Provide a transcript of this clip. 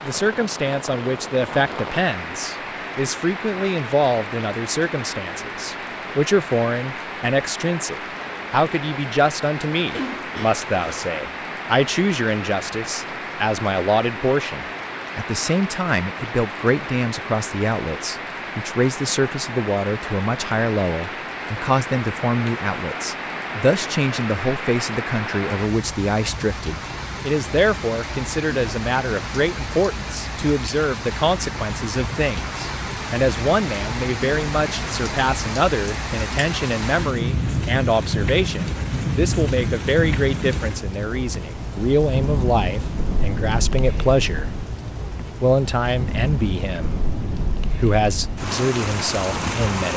The circumstance on which the effect depends is frequently involved in other circumstances, which are foreign and extrinsic. How could ye be just unto me, must thou say? I choose your injustice as my allotted portion. At the same time, it built great dams across the outlets, which raised the surface of the water to a much higher level and caused them to form new outlets, thus changing the whole face of the country over which the ice drifted. It is therefore considered as a matter of great importance to observe the consequences of things. And as one man may very much surpass another in attention and memory and observation, this will make a very great difference in their reasoning. Real aim of life, and grasping at pleasure, will in time envy him who has exerted himself in meditation.